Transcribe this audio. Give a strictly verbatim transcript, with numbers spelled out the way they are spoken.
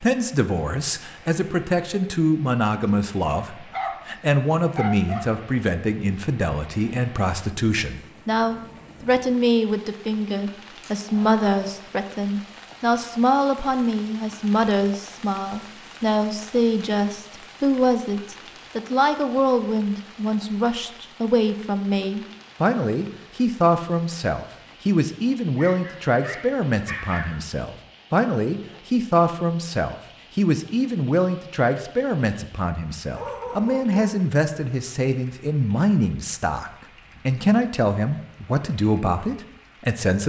hence divorce as a protection to monogamous love and one of the means of preventing infidelity and prostitution. Now threaten me with the finger as mothers threaten. Now smile upon me as mothers smile. Now say just, who was it that like a whirlwind once rushed away from me? Finally, he thought for himself. He was even willing to try experiments upon himself. Finally, he thought for himself. He was even willing to try experiments upon himself. A man has invested his savings in mining stock. And can I tell him what to do about it? And since